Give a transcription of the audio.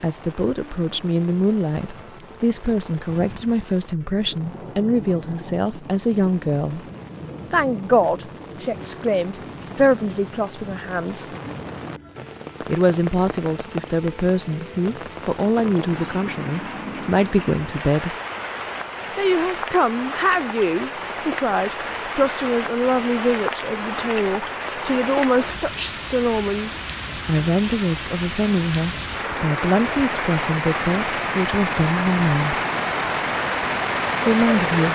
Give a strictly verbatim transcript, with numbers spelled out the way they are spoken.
As the boat approached me in the moonlight, this person corrected my first impression and revealed herself as a young girl. "Thank God!" she exclaimed, fervently clasping her hands. It was impossible to disturb a person who, for all I knew to the contrary, might be going to bed. "So you have come, have you?" he cried, thrusting his unlovely visage over the table till it almost touched Sir Norman's. I ran the risk of offending her by bluntly expressing the thought which was then in my mind. "Reminded you